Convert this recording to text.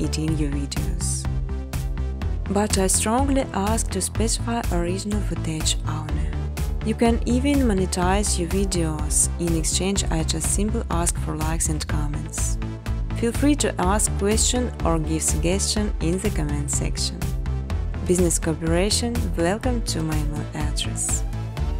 18 new videos. But I strongly ask to specify original footage only. You can even monetize your videos. In exchange, I just simply ask for likes and comments. Feel free to ask questions or give suggestions in the comment section. Business cooperation, welcome to my email address.